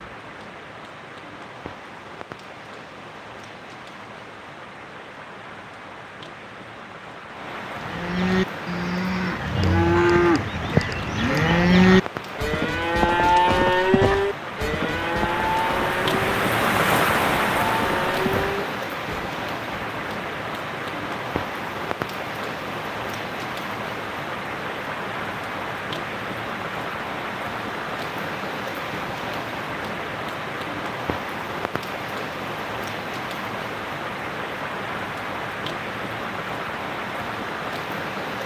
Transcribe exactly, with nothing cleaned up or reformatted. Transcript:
(no speech)